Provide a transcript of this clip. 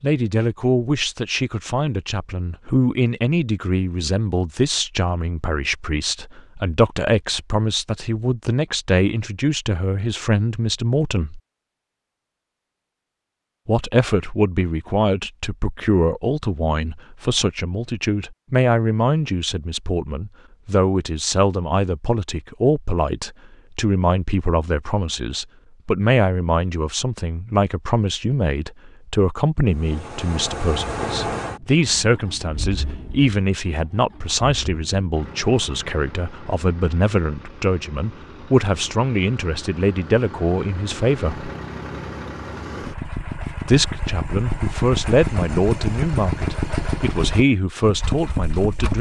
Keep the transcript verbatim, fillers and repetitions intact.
Lady Delacour wished that she could find a chaplain who in any degree resembled this charming parish priest, and Doctor X promised that he would the next day introduce to her his friend Mister Morton. What effort would be required to procure altar wine for such a multitude? May I remind you, said Miss Portman, though it is seldom either politic or polite to remind people of their promises, but may I remind you of something like a promise you made to accompany me to Mister Percival's? These circumstances, even if he had not precisely resembled Chaucer's character of a benevolent clergyman, would have strongly interested Lady Delacour in his favour. This chaplain who first led my lord to Newmarket. It was he who first taught my lord to drink.